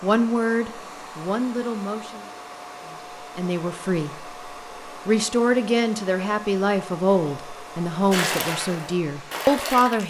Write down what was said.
One word, one little motion, and they were free, restored again to their happy life of old and the homes that were so dear. Old Father